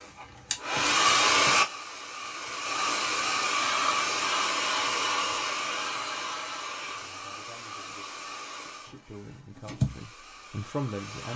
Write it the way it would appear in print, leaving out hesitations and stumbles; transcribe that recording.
Shipbuilding and carpentry, and from them